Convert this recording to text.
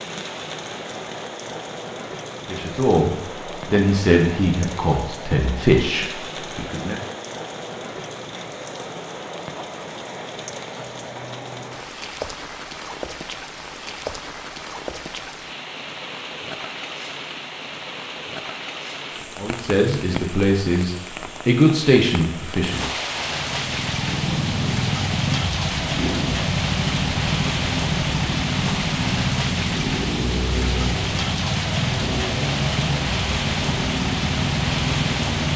Yes, at all. Then he said he had caught 10 fish. He could never. All it says is the place is a good station for fishing.